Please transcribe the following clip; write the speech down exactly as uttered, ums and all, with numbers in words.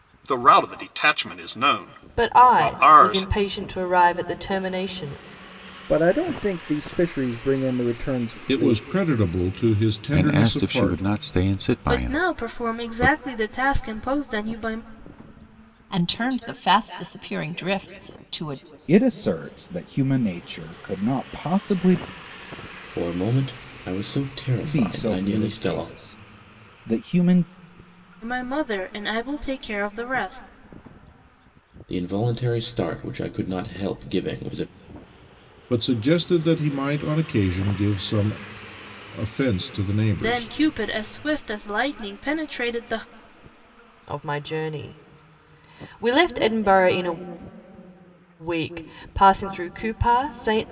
The route of the detachment is known. But I ours... was impatient to arrive at the termination. But I don't think these fisheries bring in the returns. It was creditable to his tenderness and asked of if heart. She would not stay and sit by but him. But now perform exactly the task imposed on you by... And turned the fast-disappearing drifts to a... It asserts that human nature could not possibly... For a moment, I was so terrified so that I nearly fell off. That human... My mother, and I will take care of the rest. The involuntary start which I could not help giving was a... But suggested that he might on occasion give some offense to the neighbors. Then Cupid, as swift as lightning, penetrated the... of my journey. We left Edinburgh in a week, passing through Cupar, Saint